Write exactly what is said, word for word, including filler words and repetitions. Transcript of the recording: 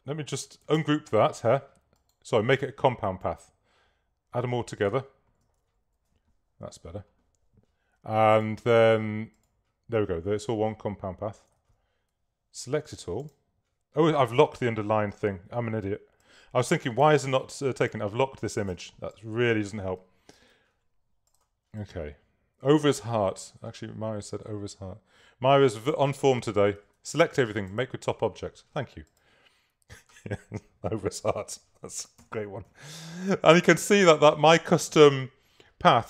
Let me just ungroup that here. Sorry, make it a compound path. Add them all together. That's better. And then, there we go. It's all one compound path. Select it all. Oh, I've locked the underlined thing. I'm an idiot. I was thinking, why is it not uh, taken? I've locked this image. That really doesn't help. Okay. Over his heart. Actually, Mario said over his heart. Mario's on form today. Select everything. Make with top object. Thank you. Yeah, over his heart. That's a great one. And you can see that, that my custom path